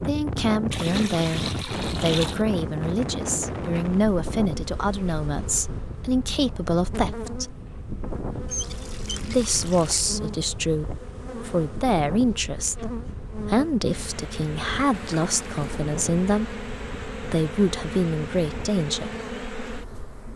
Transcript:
They encamped here and there. They were brave and religious, bearing no affinity to other nomads, and incapable of theft. This was, it is true, for their interest, and if the king had lost confidence in them, they would have been in great danger.